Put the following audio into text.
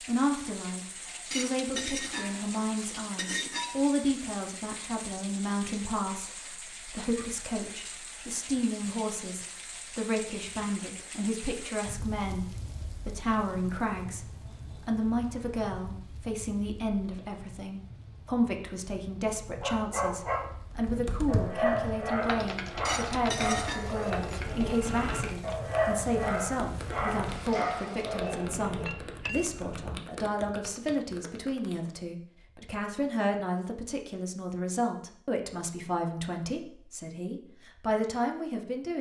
In afterlife, she was able to picture in her mind's eye all the details of that traveller in the mountain pass, the hopeless coach, the steaming horses, the rakish bandit and his picturesque men, the towering crags, and the might of a girl facing the end of everything. Convict was taking desperate chances, and with a cool, calculating brain, prepared to leap to the ground in case of accident and save himself without a thought for the victims inside. This brought on a dialogue of civilities between the other two, but Catherine heard neither the particulars nor the result. "Oh, it must be 5 and 20, said he, by the time we have been doing.